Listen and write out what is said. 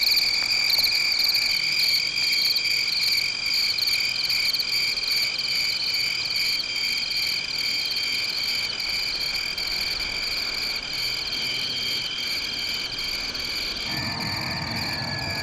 (no speech)